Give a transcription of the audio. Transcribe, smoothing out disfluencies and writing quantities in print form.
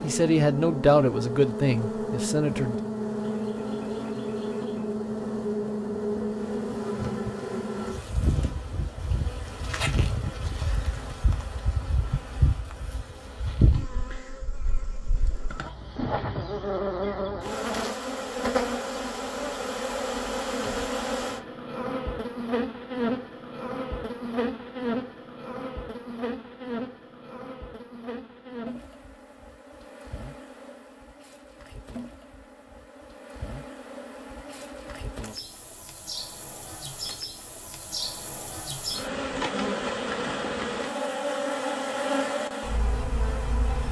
He said he had no doubt it was a good thing. If Senator...